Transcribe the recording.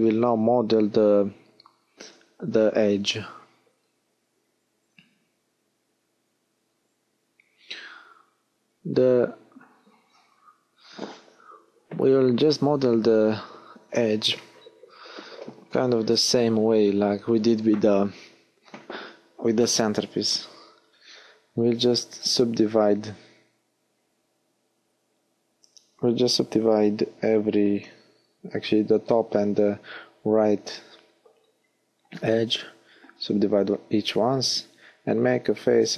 We will now model the edge. We will just model the edge kind of the same way like we did with the centerpiece. We'll just subdivide actually the top and the right edge, subdivide each once and make a face